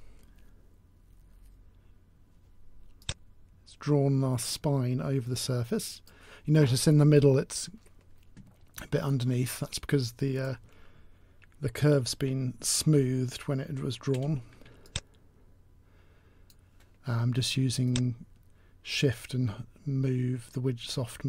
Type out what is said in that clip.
It's drawn our spine over the surface. You notice in the middle it's a bit underneath. That's because the curve's been smoothed when it was drawn. I'm just using Shift and move the soft